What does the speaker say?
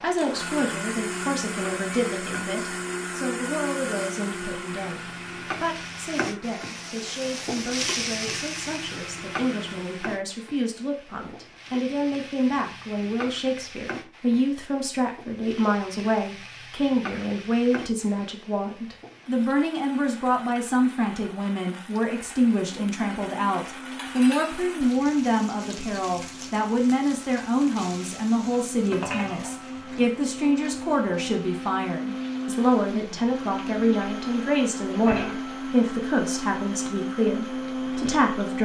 As I explored here, the Corsican never did look a bit, so before all the ways and put him down. But, safely dead, his shade and boast were so sumptuous that Englishmen in Paris refused to look upon it, and again they came back when Will Shakespeare, a youth from Stratford 8 miles away, came here and waved his magic wand. The burning embers brought by some frantic women were extinguished and trampled out. The more prudent warned them of the peril that would menace their own homes and the whole city of Tanis, if the strangers' quarter should be fired. It was lowered at 10 o'clock every night and raised in the morning, if the coast happens to be clear, to tap of